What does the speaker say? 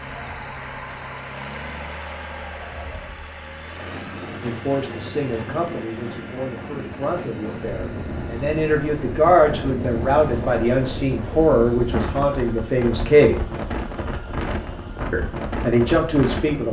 He forged a single company once aboard the first brunt of the affair, and then interviewed the guards who had been routed by the unseen horror which was haunting the famous cave. And he jumped to his feet with a